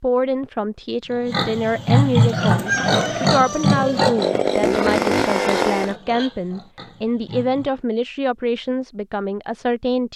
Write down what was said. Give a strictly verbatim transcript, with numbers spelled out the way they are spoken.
poured in from theatre, dinner, and music halls to Torpen House Zoo that might disrupt the plan of Kampen in the event of military operations becoming a certainty.